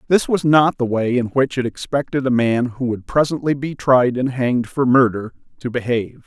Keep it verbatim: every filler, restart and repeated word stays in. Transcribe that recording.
This was not the way in which it expected a man who would presently be tried and hanged for murder to behave.